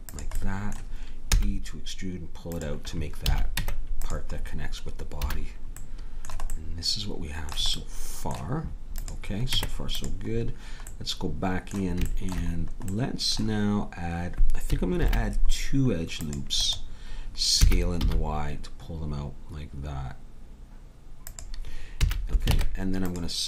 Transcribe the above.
like that. E to extrude and pull it out to make that part that connects with the body. And this is what we have so far. Okay, so far so good. Let's go back in and let's now add, I think I'm going to add 2 edge loops, scale in the Y to pull them out like that. Okay, and then I'm going to